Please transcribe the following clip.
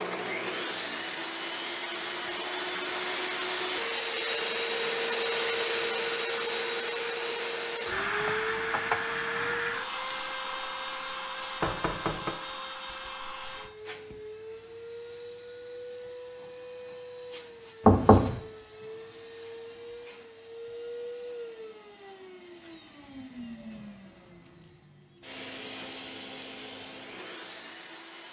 (no speech)